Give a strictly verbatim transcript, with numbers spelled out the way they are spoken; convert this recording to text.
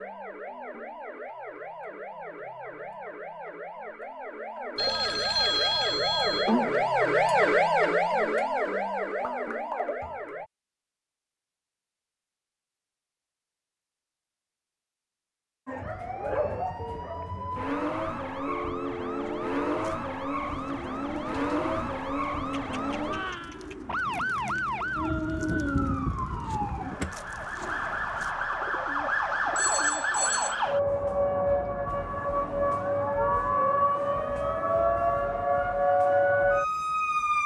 (no speech)